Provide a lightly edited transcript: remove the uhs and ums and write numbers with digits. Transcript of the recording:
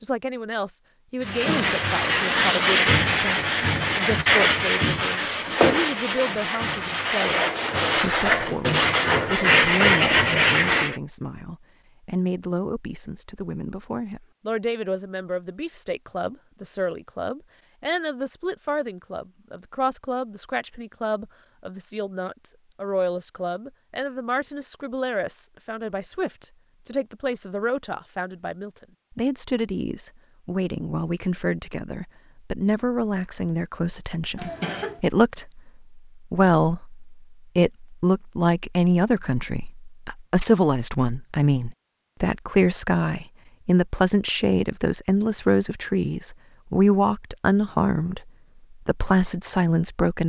Just like anyone else, he would gain his power to a pot of wood and just scorch those within. Then he would rebuild their houses instead. He stepped forward with his brilliant and initiating smile and made low obeisance to the women before him. Lord David was a member of the Beefsteak Club, the Surly Club, and of the Split Farthing Club, of the Cross Club, the Scratchpenny Club, of the Sealed Knot, a Royalist Club, and of the Martinus Scribbularis, founded by Swift, to take the place of the Rota, founded by Milton. They had stood at ease, waiting while we conferred together, but never relaxing their close attention. It looked like any other country. A civilized one, I mean. That clear sky, in the pleasant shade of those endless rows of trees, we walked unharmed, the placid silence broken